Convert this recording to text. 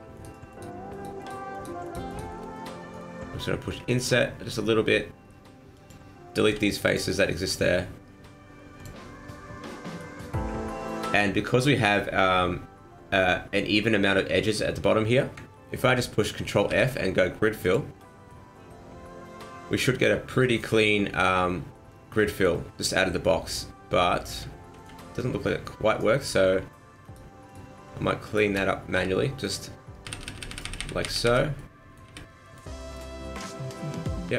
I'm just going to push insert just a little bit. Delete these faces that exist there. And because we have an even amount of edges at the bottom here, if I just push Control F and go grid fill, we should get a pretty clean grid fill just out of the box, but it doesn't look like it quite works, so I might clean that up manually, just like so. Yep,